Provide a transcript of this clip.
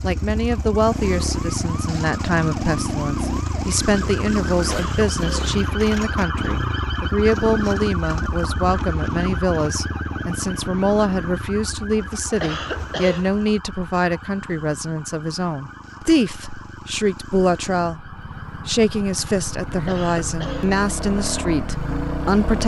Like many of the wealthier citizens in that time of pestilence, he spent the intervals of business chiefly in the country. Agreeable Molema was welcome at many villas, and since Romola had refused to leave the city, he had no need to provide a country residence of his own. "Thief!" shrieked Boulatruelle, shaking his fist at the horizon. Massed in the street, unprotected